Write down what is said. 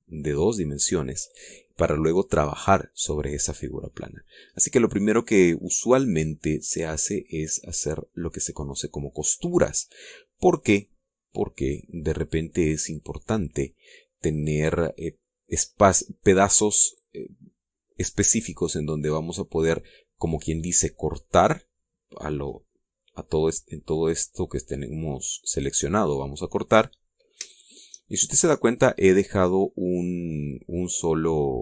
de 2 dimensiones para luego trabajar sobre esa figura plana. Así que lo primero que usualmente se hace es hacer lo que se conoce como costuras. ¿Por qué? Porque de repente es importante tener pedazos específicos en donde vamos a poder, como quien dice, cortar en todo esto que tenemos seleccionado. Vamos a cortar. Y si usted se da cuenta, he dejado un solo